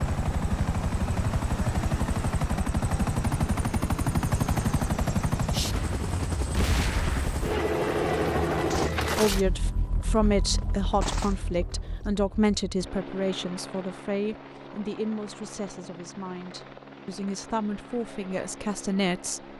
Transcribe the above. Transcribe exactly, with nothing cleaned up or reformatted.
Overviewed from it a hot conflict and augmented his preparations for the fray in the inmost recesses of his mind. Using his thumb and forefinger as castanets,